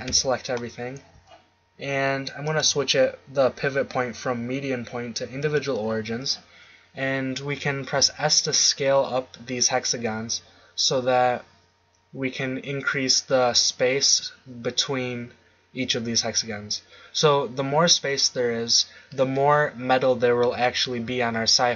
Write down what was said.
and select everything. And I'm going to switch the pivot point from median point to individual origins. And we can press S to scale up these hexagons so that we can increase the space between each of these hexagons. So the more space there is, the more metal there will actually be on our side